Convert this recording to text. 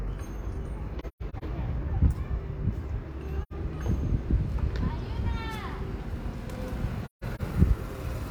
(no speech)